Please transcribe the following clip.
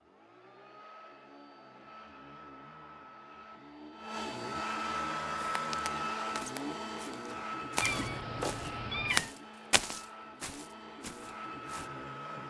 (no speech)